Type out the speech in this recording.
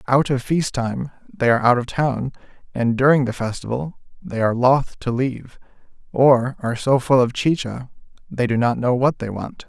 out of feast time they are out of town, and during the festival they are loth to leave, or are so full of chicha they do not know what they want.